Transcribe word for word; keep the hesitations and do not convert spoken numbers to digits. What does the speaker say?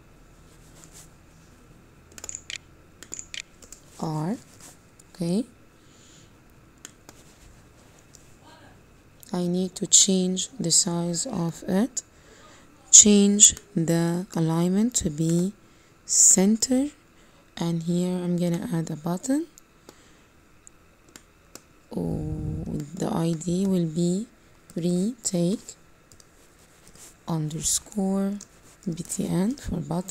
R, okay. I need to change the size of it, change the alignment to be center, and here I'm gonna add a button. Oh, the I D will be retake underscore btn for button.